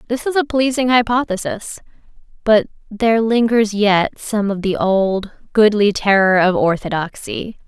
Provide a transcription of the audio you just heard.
This is a pleasing hypothesis, but there lingers yet some of the old, goodly terror of orthodoxy.